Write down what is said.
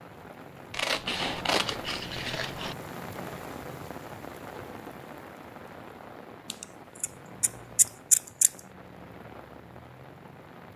(no speech)